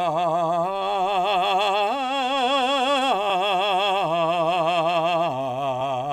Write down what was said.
(no speech)